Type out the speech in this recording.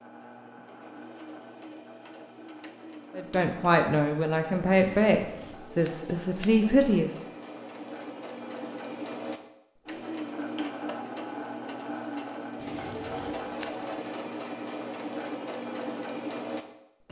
I don't quite know when I can pay it back. This is the pretty piteous.